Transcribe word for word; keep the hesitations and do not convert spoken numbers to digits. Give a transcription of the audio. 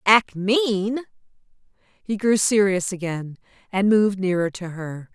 Act mean? He grew serious again and moved nearer to her.